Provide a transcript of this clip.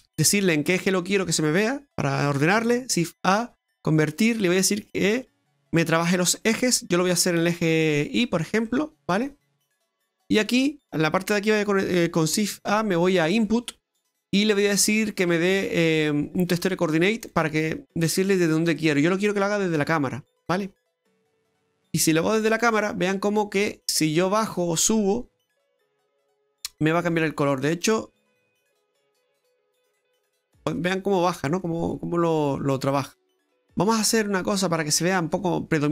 decirle en qué Hello quiero que se me vea para ordenarle. Shift A, convertir, le voy a decir que me trabaje los ejes. Yo lo voy a hacer en el eje Y, por ejemplo, ¿vale? Y aquí, en la parte de aquí con Shift A me voy a Input y le voy a decir que me dé un texture coordinate para que decirle desde dónde quiero. Yo lo quiero que lo haga desde la cámara, ¿vale? Y si lo hago desde la cámara, vean como que si yo bajo o subo, me va a cambiar el color. De hecho, vean cómo baja, ¿no? Cómo lo trabaja. Vamos a hacer una cosa para que se vea un poco predominante.